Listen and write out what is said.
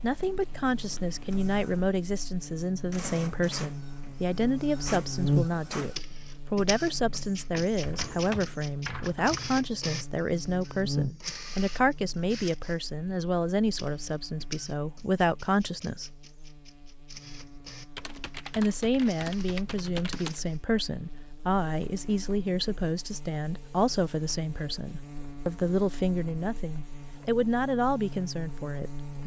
Nothing but consciousness can unite remote existences into the same person. The identity of substance will not do it. For whatever substance there is, however framed, without consciousness there is no person. And a carcass may be a person, as well as any sort of substance be so, without consciousness. And the same man being presumed to be the same person, I is easily here supposed to stand also for the same person. If the little finger knew nothing, it would not at all be concerned for it.